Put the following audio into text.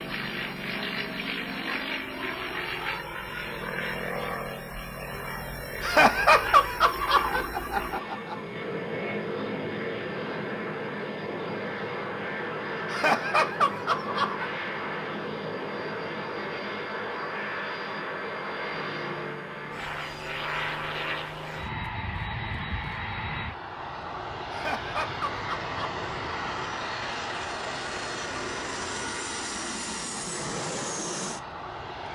(no speech)